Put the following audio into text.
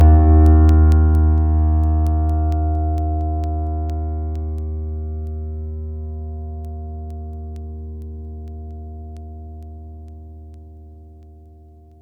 (no speech)